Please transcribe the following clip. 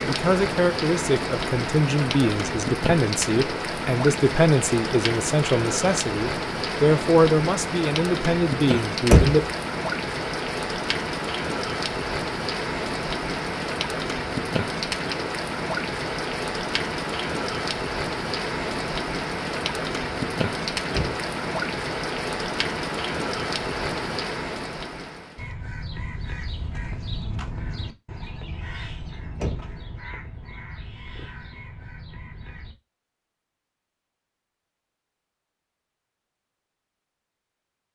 Because a characteristic of contingent beings is dependency, and this dependency is an essential necessity, therefore there must be an independent being whose